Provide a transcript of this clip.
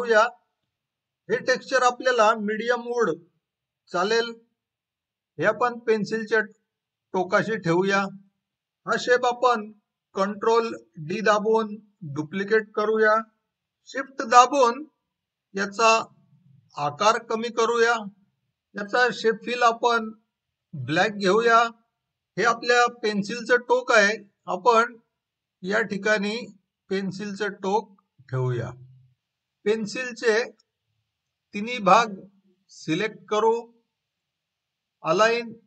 हे texture आपल्याला medium would चालेल, हे आपण पेन्सिलच्या टोकाशी ठेवूया। हा शेप आपण कंट्रोल डी दाबून डुप्लिकेट करूया। शिफ्ट दाबून याचा आकार कमी करूया। याचा शेप फिल आपण ब्लॅक घेऊया। हे आपल्या पेन्सिलचं टोक आहे, आपण या ठिकाणी पेन्सिलचं टोक ठेवूया। पेन्सिलचे तिन्ही भाग सिलेक्ट करू, अलाइन